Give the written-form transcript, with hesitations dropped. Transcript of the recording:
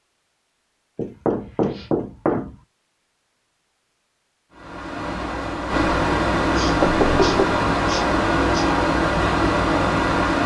(no speech)